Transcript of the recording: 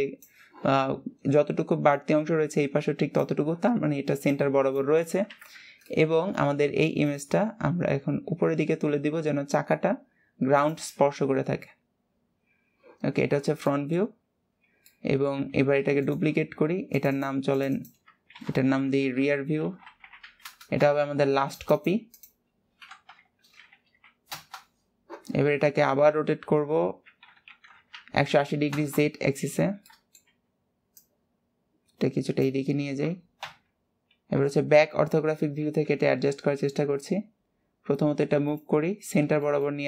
যতটুকু বাড়তি অংশ রয়েছে এই পাশে ঠিক ততটুকু, তার মানে এটা সেন্টার বরাবর রয়েছে। এবং আমাদের এই ইমেজটা আমরা এখন উপরের দিকে তুলে দিব যেন চাকাটা গ্রাউন্ড স্পর্শ করে থাকে। ওকে, এটা হচ্ছে ফ্রন্ট ভিউ। এবং এবার এটাকে ডুপ্লিকেট করি, এটার নাম দিই রিয়ার ভিউ। এটা হবে আমাদের লাস্ট কপি। এবার এটাকে আবার রোটেট করব 180 ডিগ্রি জেড অ্যাক্সিসে, এটা কিছুটা এই দিকে নিয়ে যাই। এবার হচ্ছে ব্যাক অর্থোগ্রাফিক ভিউ থেকে এটা অ্যাডজাস্ট করার চেষ্টা করছি। প্রথমত এটা মুভ করি, সেন্টার বরাবর নিয়ে